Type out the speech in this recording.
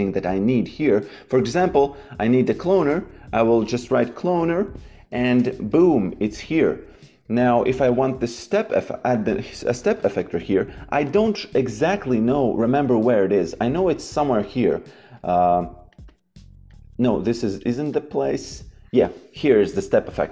that I need here. For example, I need a cloner. I will just write cloner and boom, it's here. Now, if I want the add a step effector here, I don't exactly remember where it is. I know it's somewhere here. No, this isn't the place. Yeah, here is the step effector.